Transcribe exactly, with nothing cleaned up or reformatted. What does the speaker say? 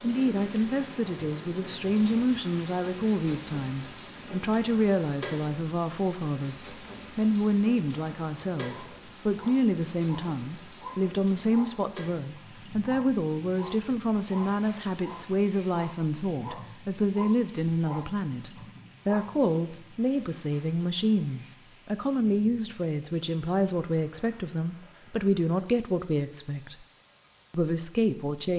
Indeed, I confess that it is with a strange emotion that I recall these times, and try to realize the life of our forefathers, men who were named like ourselves, spoke nearly the same tongue, lived on the same spots of earth, and therewithal were as different from us in manners, habits, ways of life and thought, as though they lived in another planet. They are called labor-saving machines, a commonly used phrase which implies what we expect of them, but we do not get what we expect. Of escape or change